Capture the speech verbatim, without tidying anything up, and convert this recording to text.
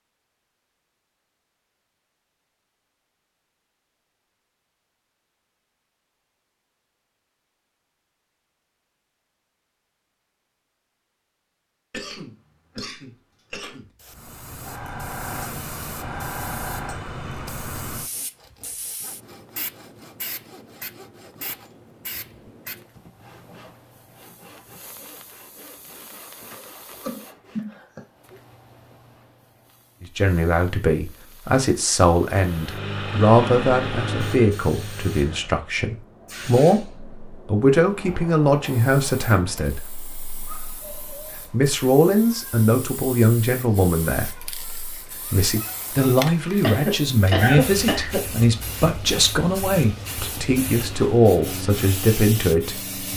Generally allowed to be as its sole end, rather than as a vehicle to the instruction. More, a widow keeping a lodging house at Hampstead. Miss Rawlins, a notable young gentlewoman there. Missy. The lively wretch has made me a visit, and is but just gone away. Tedious to all such as dip into it.